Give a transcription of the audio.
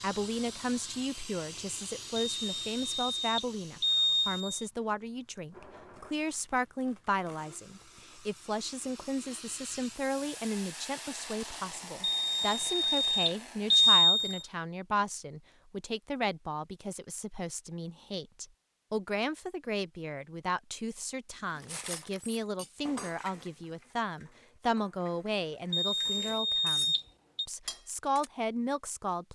Abilena comes to you pure, just as it flows from the famous wells of Abilena, harmless as the water you drink, clear, sparkling, vitalizing. It flushes and cleanses the system thoroughly and in the gentlest way possible. Dustin Croquet, no child in a town near Boston, would take the red ball because it was supposed to mean hate. Old Grandpa the Graybeard, without tooths or tongue, you'll give me a little finger, I'll give you a thumb. Thumb'll go away and little finger'll come. Scald head, milk scald.